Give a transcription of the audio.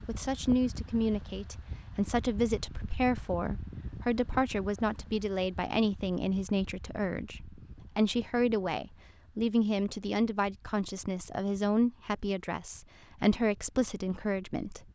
With such news to communicate, and such a visit to prepare for, her departure was not to be delayed by anything in his nature to urge; and she hurried away, leaving him to the undivided consciousness of his own happy address, and her explicit encouragement.